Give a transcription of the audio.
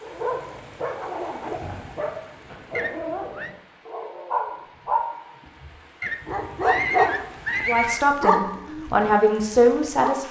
What stopped him on having so satisfying